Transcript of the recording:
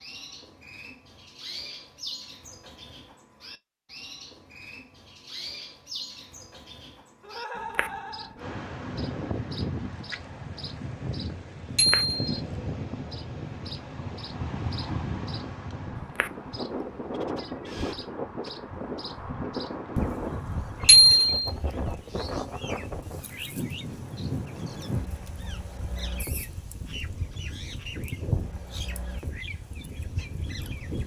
(no speech)